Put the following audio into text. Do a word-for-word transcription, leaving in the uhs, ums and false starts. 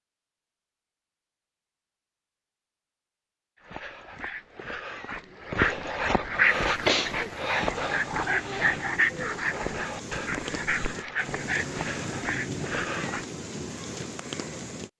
(no speech)